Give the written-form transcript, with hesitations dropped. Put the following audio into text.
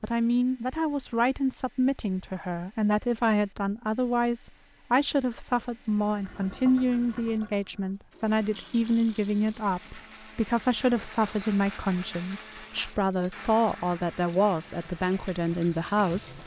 but I mean that I was right in submitting to her, and that if I had done otherwise I should have suffered more in continuing the engagement than I did even in giving it up, because I should have suffered in my conscience." Each brother saw all that there was at the banquet and in the house,